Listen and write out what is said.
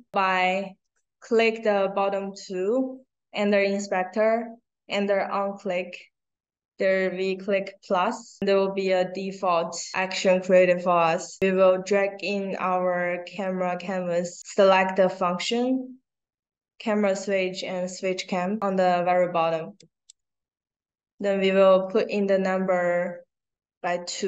click the bottom two, enter inspector, enter on-click. There we click plus. There will be a default action created for us. We will drag in our camera canvas, select the function, camera switch and switch cam on the very bottom. Then we will put in the number by 2.